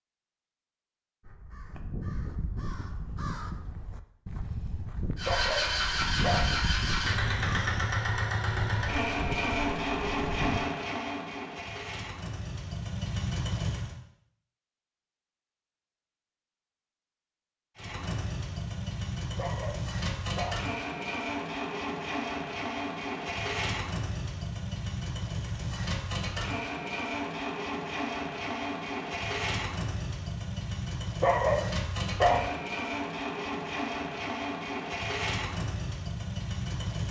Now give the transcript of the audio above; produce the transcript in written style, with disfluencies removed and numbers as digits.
(no speech)